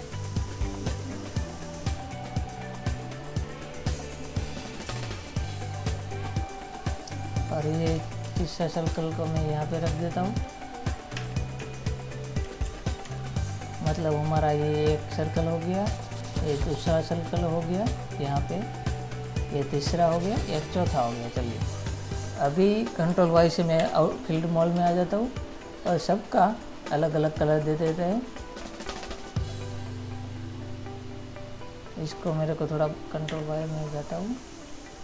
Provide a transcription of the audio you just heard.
और ये तीसरा सर्कल को मैं यहाँ पे रख देता हूँ। मतलब हमारा ये एक सर्कल हो गया, ये दूसरा सर्कल हो गया यहाँ पे, ये तीसरा हो गया, एक चौथा हो गया। चलिए अभी कंट्रोल वाई से मैं फील्ड मोड में आ जाता हूँ और सबका अलग अलग कलर दे देते हैं। इसको मेरे को थोड़ा कंट्रोल वाई में जाता हूँ